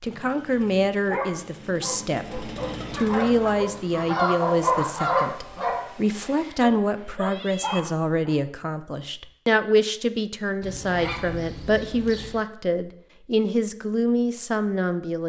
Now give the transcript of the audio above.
To conquer matter is the first step. To realize the ideal is the second. Reflect on what progress has already accomplished. Not wish to be turned aside from it, but he reflected, in his gloomy somnambulism,